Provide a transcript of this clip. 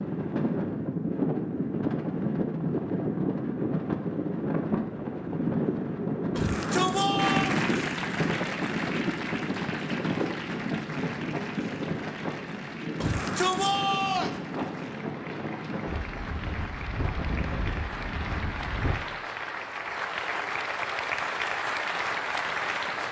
(no speech)